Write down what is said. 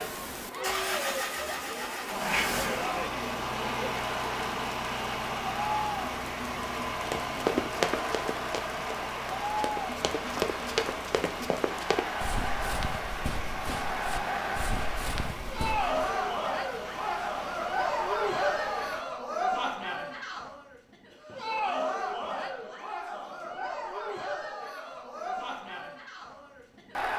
(no speech)